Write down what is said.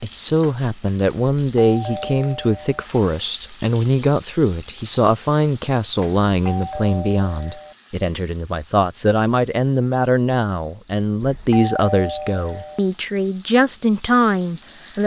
It so happened that one day he came to a thick forest, and when he got through it, he saw a fine castle lying in the plain beyond. It entered into my thoughts that I might end the matter now, and let these others go. Dimitri, just in time.